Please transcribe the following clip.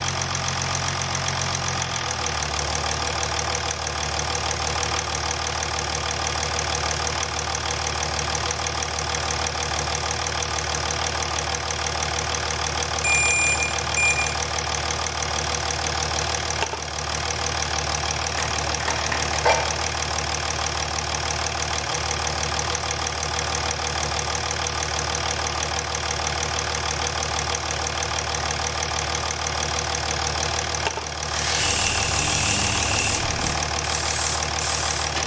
(no speech)